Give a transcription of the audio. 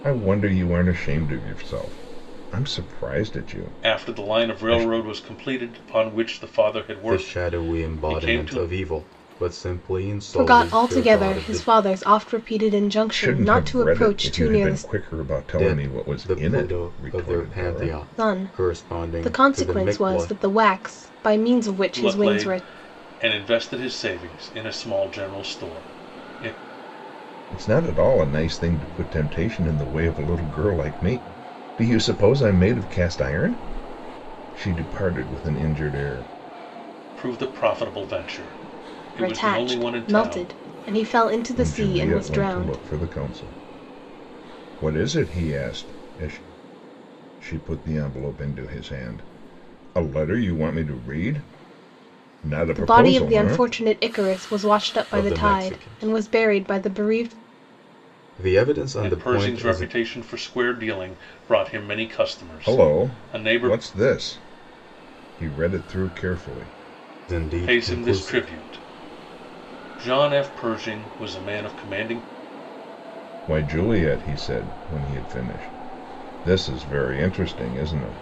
I wonder you aren't ashamed of yourself. I'm surprised at you. After the line of railroad was completed, upon which the father had worked, the shadowy embodiment of evil, but simply insulted. Forgot altogether his father's oft-repeated injunction not to approach too near the quicker about telling me what was in it of their pantheon. Son, corresponding. The consequence was that the wax, by means of which his wings were, and invested his savings in a small general store. It's not at all a nice thing to put temptation in the way of a little girl like me. Do you suppose I'm made of cast iron? She departed with an injured air. Proved a profitable venture. It was the only one in town. Melted, and he fell into the sea and was drowned. Look for the council. What is it? He asked, as she put the envelope into his hand. A letter you want me to read? Not a proposal, the body of the unfortunate Icarus was washed up by the tide, and was buried by the bereaved. The evidence on the point Pershing's reputation for square dealing brought him many customers. Hello. A neighbor. What's this? He read it through carefully. Indeed, pays him this tribute. John F. Pershing was a man of commanding. Why, Juliet, he said when he had finished. This is very interesting, isn't it?